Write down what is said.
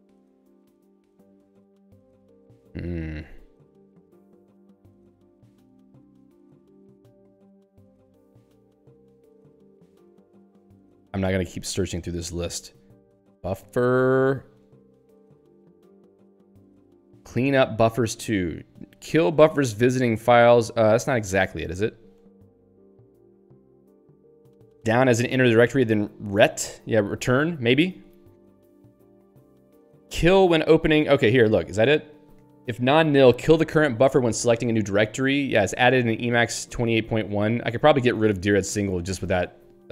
I'm not going to keep searching through this list. Buffer. Clean up buffers too. Kill buffers visiting files. That's not exactly it, is it? Down as an inner directory, then ret. Yeah, return, maybe. Kill when opening. Okay, here, look. Is that it? If non-nil, kill the current buffer when selecting a new directory. Yeah, it's added in Emacs 28.1. I could probably get rid of dir at single just with that